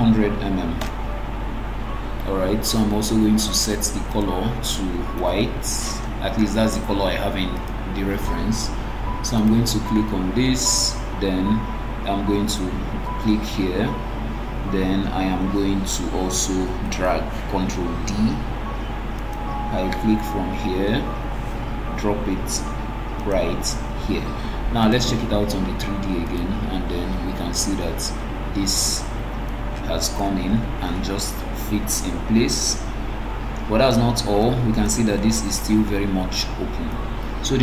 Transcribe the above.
100 mm. Alright, so I'm also going to set the color to white. At least that's the color I have in the reference. So I'm going to click on this, then I'm going to click here, then I am going to also drag Ctrl D. I click from here, drop it right here. Now let's check it out on the 3D again, and then we can see that this has come in and just fits in place. But that's not all. We can see that this is still very much open.